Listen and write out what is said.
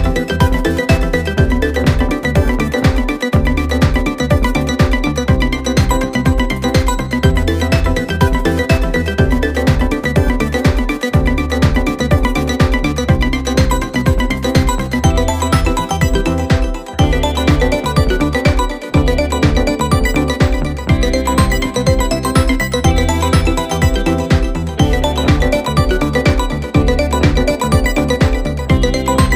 (no speech)